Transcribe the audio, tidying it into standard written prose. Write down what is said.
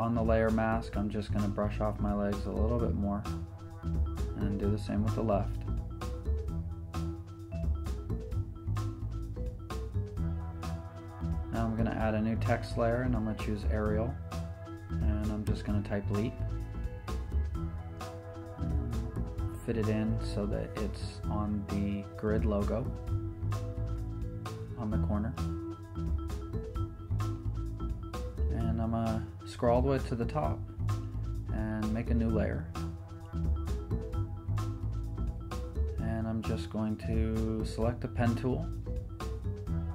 On the layer mask, I'm just going to brush off my legs a little bit more and do the same with the left. Now I'm going to add a new text layer, and I'm going to choose Arial, and I'm just going to type Leap. Fit it in so that it's on the grid logo on the corner. And I'm going to scroll all the way to the top and make a new layer. And I'm just going to select the pen tool